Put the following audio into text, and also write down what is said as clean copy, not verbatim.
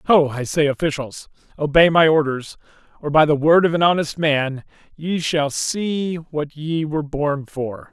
Ho, I say, officials, obey my orders, or by the word of an honest man, ye shall see what ye were born for.